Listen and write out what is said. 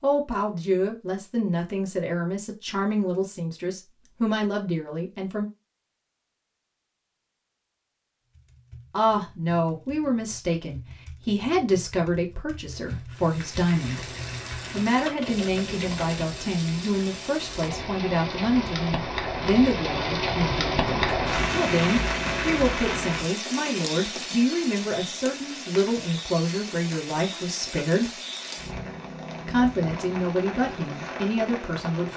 "Oh, pardieu, less than nothing," said Aramis, a charming little seamstress, whom I love dearly, and from... Ah, no, we were mistaken. He had discovered a purchaser for his diamond. The matter had been named to him by D'Artagnan, who in the first place pointed out the money to him, then the glory, and then the debt. Well then, we will put simply, my lord, do you remember a certain little enclosure where your life was spared? Confidence in nobody but him. Any other person would